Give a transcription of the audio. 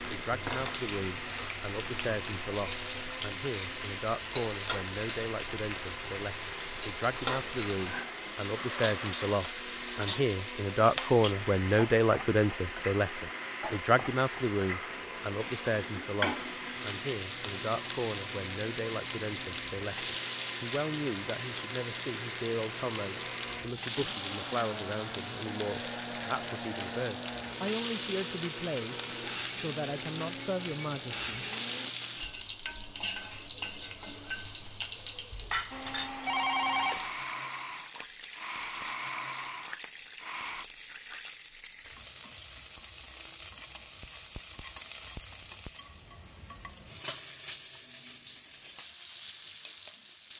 We dragged him out of the room and up the stairs into the loft, and here, in a dark corner where no daylight could enter, they left him. We dragged him out of the room and up the stairs into the loft, and here, in a dark corner where no daylight could enter, they left him. We dragged him out of the room and up the stairs into the loft, and here, in a dark corner where no daylight could enter, they left him. He well knew that he should never see his dear old comrade, the little bushes and the flowers around him anymore. That's what even first. I only fear to be placed so that I cannot serve your majesty.